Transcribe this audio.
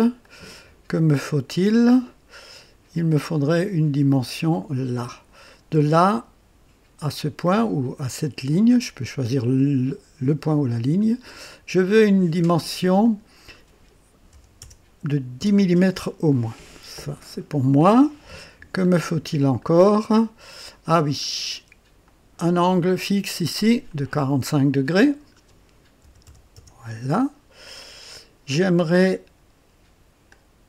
Que me faut-il? Il me faudrait une dimension là. De là à ce point ou à cette ligne, je peux choisir le point ou la ligne. Je veux une dimension de 10 mm au moins. Ça, c'est pour moi. Que me faut-il encore? Ah oui, un angle fixe ici de 45 degrés. Voilà. J'aimerais